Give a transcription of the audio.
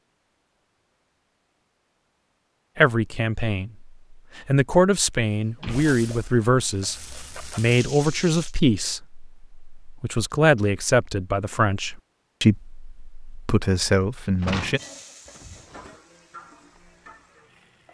every campaign. And the court of Spain, wearied with reverses, made overtures of peace, which was gladly accepted by the French. She put herself in motion.